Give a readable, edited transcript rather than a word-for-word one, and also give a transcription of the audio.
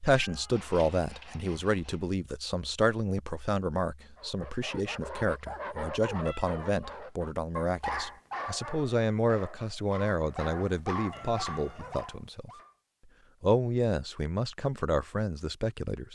Passion stood for all that, and he was ready to believe that some startlingly profound remark, some appreciation of character, or a judgment upon an event, bordered on miraculous. I suppose I am more of a Castagnaro than I would have believed possible, he thought to himself. Oh yes, we must comfort our friends, the speculators.